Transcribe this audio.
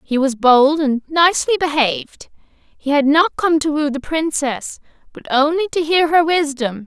He was bold and nicely behaved. He had not come to woo the princess, but only to hear her wisdom